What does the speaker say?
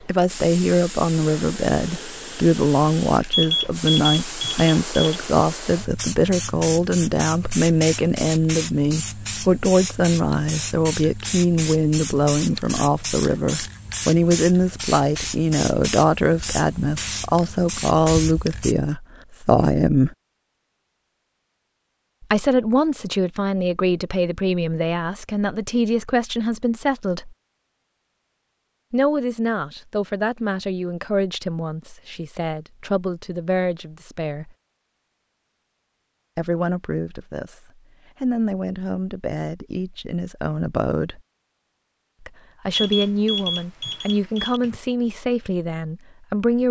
If I stay here upon the riverbed, through the long watches of the night, I am so exhausted that the bitter cold and damp may make an end of me, for toward sunrise there will be a keen wind blowing from off the river. When he was in this plight, Ino, daughter of Cadmus, also called Leucothea, saw him. I said at once that you had finally agreed to pay the premium they ask, and that the tedious question has been settled. No, it is not, though for that matter you encouraged him once, she said, troubled to the verge of despair. Everyone approved of this, and then they went home to bed, each in his own abode. I shall be a new woman, and you can come and see me safely then, and bring your